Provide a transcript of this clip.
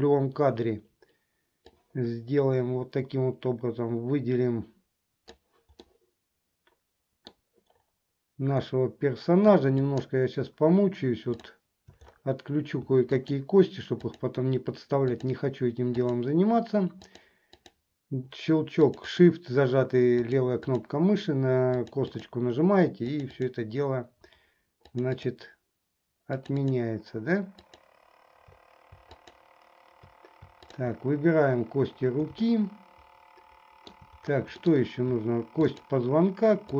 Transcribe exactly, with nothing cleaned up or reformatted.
В любом кадре сделаем вот таким вот образом. Выделим нашего персонажа. Немножко я сейчас помучаюсь. Вот отключу кое-какие кости, чтобы их потом не подставлять. Не хочу этим делом заниматься. Щелчок Shift, зажатый левая кнопка мыши, на косточку нажимаете, и все это дело, значит, отменяется, да? Так, выбираем кости руки. Так, что еще нужно? Кость позвонка.